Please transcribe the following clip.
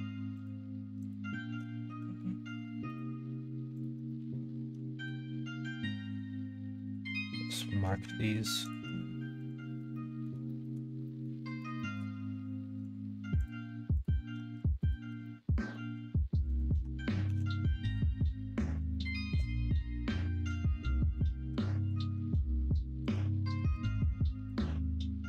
Let's mark these.